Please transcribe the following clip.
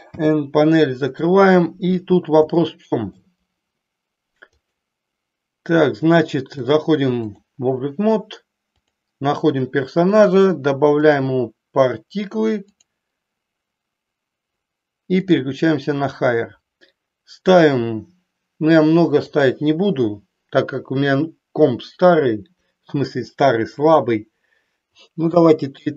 N-панель закрываем. И тут вопрос в чем? Так, значит, заходим в Object Mode. Находим персонажа. Добавляем ему партиклы. И переключаемся на Hire. Ставим. Ну, я много ставить не буду, так как у меня комп старый. В смысле старый, слабый. Ну, давайте